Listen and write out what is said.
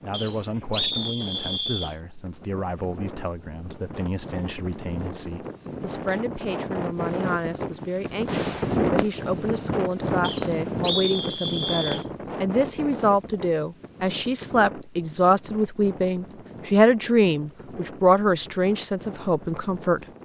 Now there was unquestionably an intense desire, since the arrival of these telegrams, that Phineas Finn should retain his seat. His friend and patron, Romanianus, was very anxious that he should open a school in Tagaste while waiting for something better, and this he resolved to do. As she slept, exhausted with weeping, she had a dream which brought her a strange sense of hope and comfort.